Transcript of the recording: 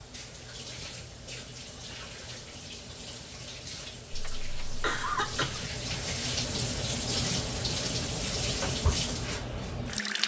(no speech)